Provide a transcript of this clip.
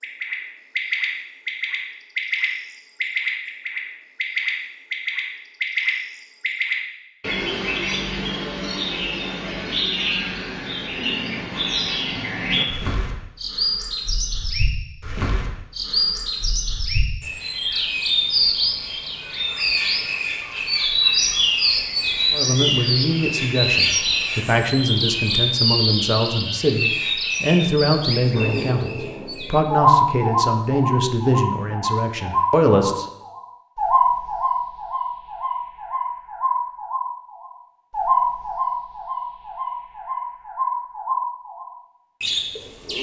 With an immediate suggestion to factions and discontents among themselves in the city and throughout the neighboring counties, prognosticated some dangerous division or insurrection. Royalists